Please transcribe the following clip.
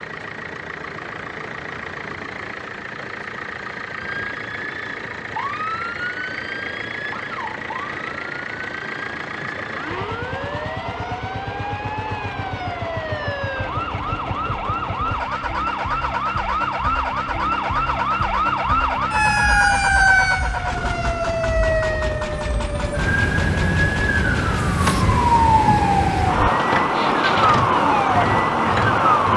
(no speech)